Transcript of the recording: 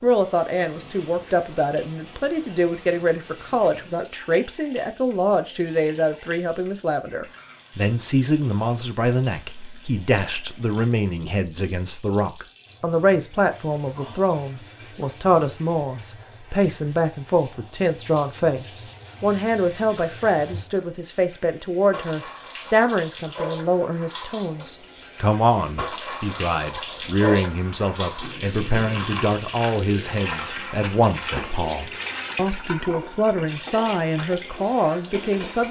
Marilla thought Anne was too worked up about it and had plenty to do with getting ready for college without traipsing to Echo Lodge 2 days out of 3 helping Miss Lavendar. Then seizing the monster by the neck, he dashed the remaining heads against the rock. On the raised platform of the throne was Taurus Mors, pacing back and forth with tense, drawn face. One hand was held by Fred, who stood with his face bent toward her, stammering something in low, earnest tones. "Come on," he cried, rearing himself up and preparing to dart all his heads at once at Paul. Oft into a fluttering sigh, and her cause became suddenly